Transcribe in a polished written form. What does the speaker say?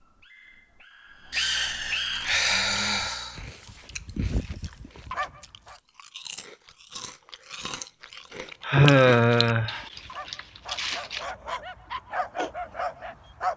(no speech)